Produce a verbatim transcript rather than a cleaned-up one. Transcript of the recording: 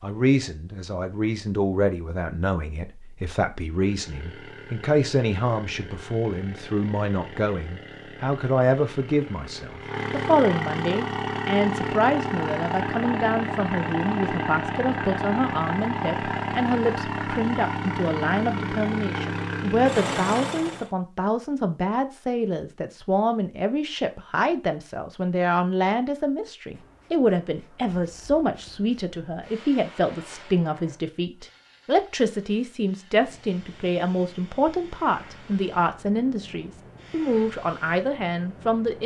I reasoned, as I had reasoned already without knowing it, if that be reasoning, in case any harm should befall him through my not going, how could I ever forgive myself? The following Monday, Anne surprised Marilla by coming down from her room with her basket of books on her arm and hip, and her lips primed up into a line of determination. Where the thousands upon thousands of bad sailors that swarm in every ship hide themselves when they are on land is a mystery. It would have been ever so much sweeter to her if he had felt the sting of his defeat. Electricity seems destined to play a most important part in the arts and industries. He moved on either hand from the